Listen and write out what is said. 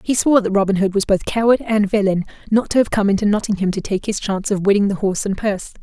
He swore that Robin Hood was both coward and villain not to have come into Nottingham to take his chance of winning the horse and purse.